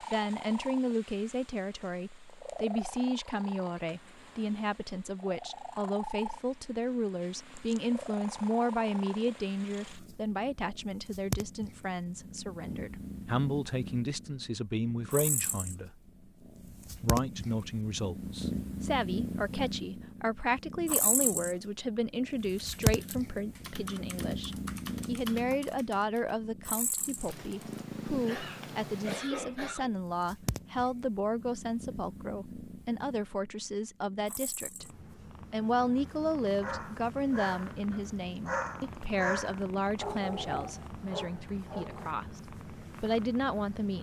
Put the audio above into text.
Then, entering the Lucchese territory, they besieged Camaiore, the inhabitants of which, although faithful to their rulers, being influenced more by immediate danger than by attachment to their distant friends, surrendered. Campbell taking distances abeam with rangefinder. Wright noting results. Savvy, or catchy, are practically the only words which have been introduced straight from Pidgin English. He had married a daughter of the Count di Poppi, who, at the decease of his son-in-law, held the Borgo San Sepolcro and other fortresses of that district, and while Niccolo lived, governed them in his name. Pairs of the large clamshells, measuring 3 feet across. But I did not want the meat